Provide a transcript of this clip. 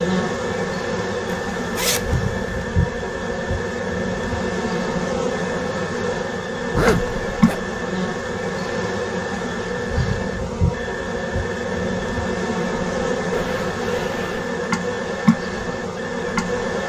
(no speech)